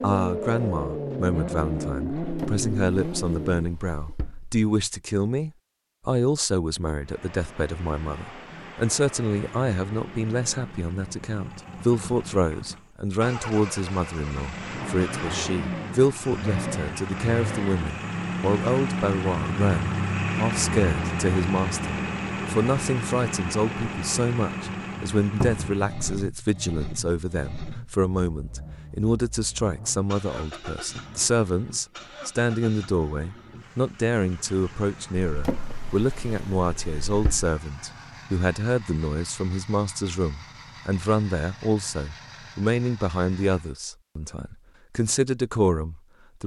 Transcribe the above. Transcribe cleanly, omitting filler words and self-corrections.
"Ah, Grandma," murmured Valentine, pressing her lips on the burning brow. "Do you wish to kill me? I also was married at the deathbed of my mother, and certainly I have not been less happy on that account." Villefort rose and ran towards his mother-in-law, for it was she. Villefort left her to the care of the women, while old Balois ran, half scared, to his master, for nothing frightens old people so much as when death relaxes its vigilance over them for a moment in order to strike some other old person. The servants, standing in the doorway, not daring to approach nearer, were looking at Noirtier's old servant, who had heard the noise from his master's room, and run there also, remaining behind the others. Valentine considered decorum, the